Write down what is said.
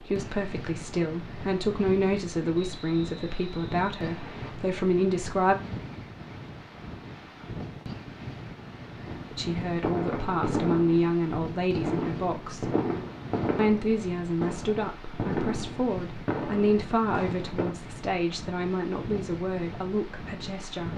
She was perfectly still, and took no notice of the whisperings of the people about her, though from an indescribable she heard all that passed among the young and old ladies in her box. My enthusiasm, I stood up, I pressed forward, I leaned far over towards the stage that I might not lose a word, a look, a gesture,